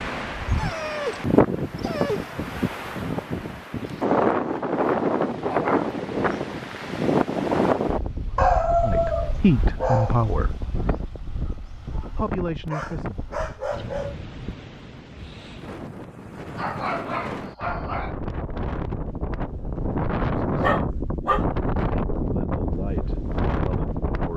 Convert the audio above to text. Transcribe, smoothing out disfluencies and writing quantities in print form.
Heat and power. Population increasing.